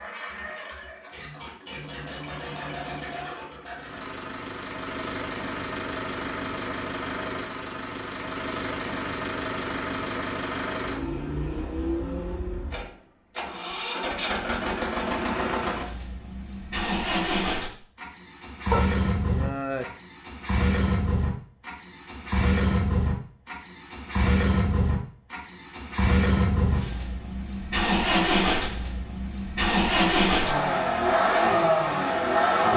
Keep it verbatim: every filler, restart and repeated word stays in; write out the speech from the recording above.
(no speech)